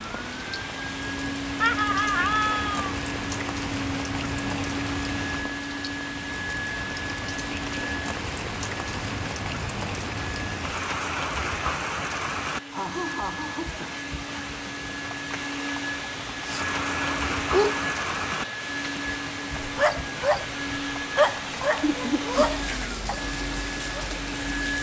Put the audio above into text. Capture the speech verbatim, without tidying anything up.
(no speech)